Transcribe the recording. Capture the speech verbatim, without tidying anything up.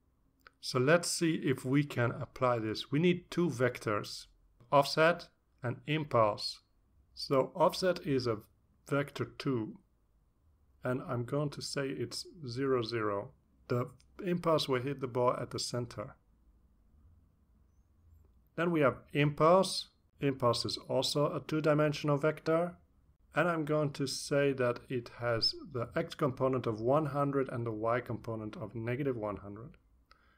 So let's see if we can apply this. We need two vectors, offset and impulse. So offset is a vector two, and I'm going to say it's zero, zero. The impulse will hit the ball at the center. Then we have impulse. Impulse is also a two-dimensional vector. And I'm going to say that it has the x component of one hundred and the y component of negative one hundred.